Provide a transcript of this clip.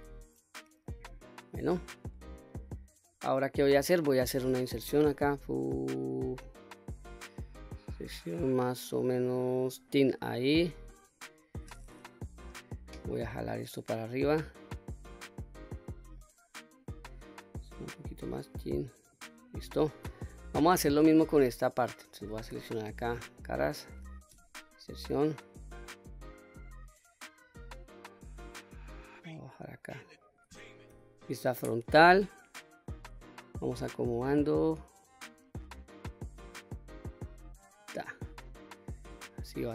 Bueno, ahora ¿qué voy a hacer? Voy a hacer una inserción acá. Más o menos tin ahí. Voy a jalar esto para arriba. Un poquito más tin. Listo. Vamos a hacer lo mismo con esta parte. Entonces voy a seleccionar acá caras, inserción. Voy a bajar acá. Vista frontal. Vamos acomodando.